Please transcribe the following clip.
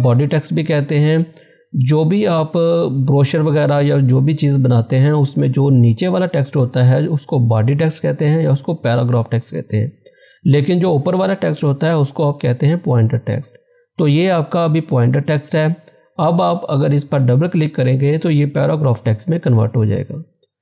Body tax भी कहते हैं। जो भी आप ब्रोशर वगैरह या जो भी चीज़ बनाते हैं उसमें जो नीचे वाला टेक्स्ट होता है उसको बॉडी टैक्स कहते हैं या उसको पैराग्राफ टेक्स्ट कहते हैं, लेकिन जो ऊपर वाला टेक्स्ट होता है उसको आप कहते हैं पॉइंटर टेक्स्ट। तो ये आपका अभी पॉइंटर टेक्स्ट है। अब आप अगर इस पर डबल क्लिक करेंगे तो ये पैराग्राफ टेक्स्ट में कन्वर्ट हो जाएगा।